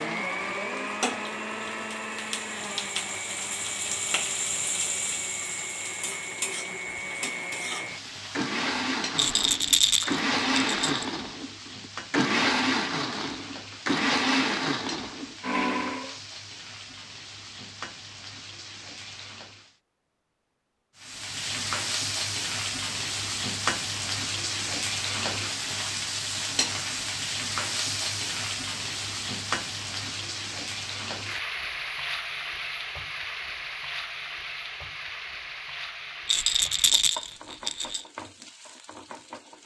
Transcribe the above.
(no speech)